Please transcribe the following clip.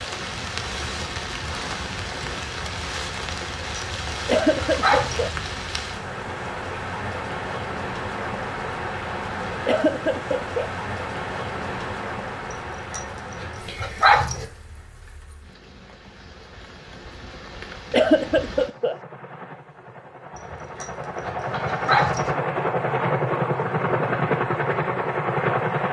(no speech)